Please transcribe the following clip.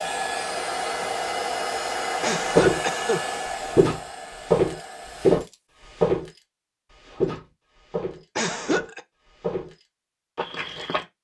(no speech)